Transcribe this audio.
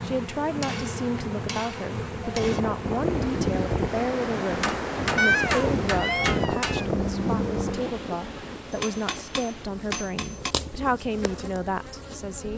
She had tried not to seem to look about her, but there was not one detail of the bare little room, from its faded rug to the patched and spotless tablecloth, that was not stamped on her brain. "But how came you to know that?" says he.